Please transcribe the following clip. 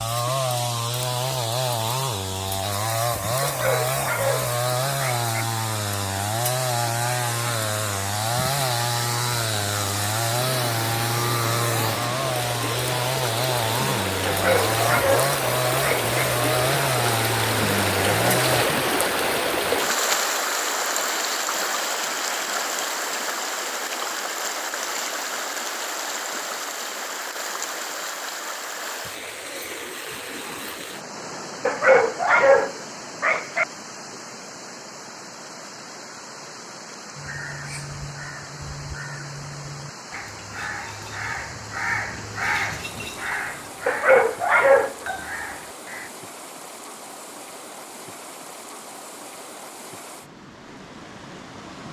(no speech)